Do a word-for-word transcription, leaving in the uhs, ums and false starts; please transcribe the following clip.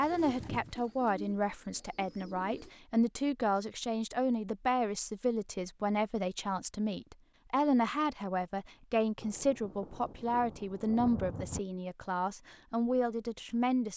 Eleanor had kept her word in reference to Edna Wright, and the two girls exchanged only the barest civilities whenever they chanced to meet. Eleanor had, however, gained considerable popularity with a number of the senior class, and wielded a tremendous